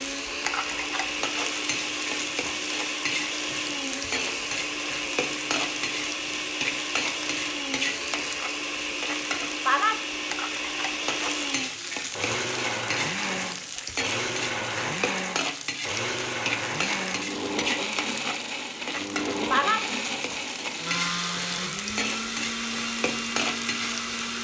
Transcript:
Panas. Panas.